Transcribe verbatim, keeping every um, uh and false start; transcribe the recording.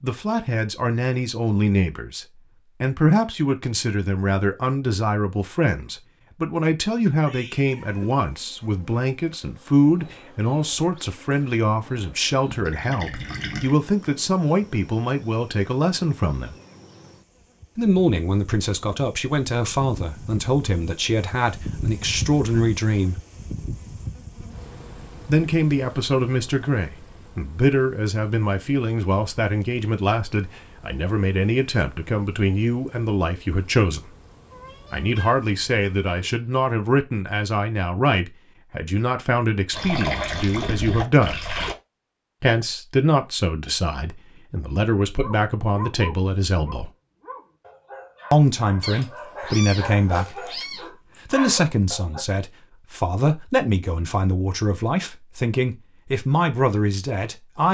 The Flatheads are Nanny's only neighbors, and perhaps you would consider them rather undesirable friends, but when I tell you how they came at once with blankets and food and all sorts of friendly offers of shelter and help, you will think that some white people might well take a lesson from them. In the morning, when the princess got up, she went to her father and told him that she had had an extraordinary dream. Then came the episode of Mister Gray. Bitter as have been my feelings whilst that engagement lasted, I never made any attempt to come between you and the life you had chosen. I need hardly say that I should not have written as I now write, had you not found it expedient to do as you have done. Hence did not so decide, and the letter was put back upon the table at his elbow. Long time for him, but he never came back. Then the second son said, "Father, let me go and find the water of life," thinking, if my brother is dead, I